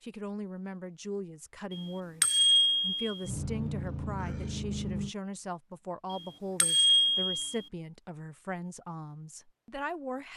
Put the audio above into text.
She could only remember Julia's cutting words and feel the sting to her pride that she should have shown herself before all beholders the recipient of her friend's alms. That I wore